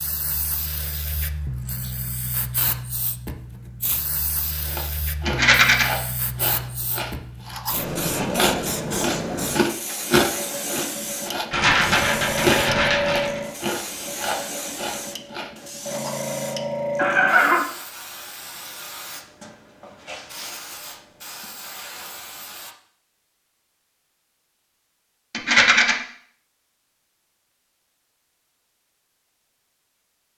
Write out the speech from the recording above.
(no speech)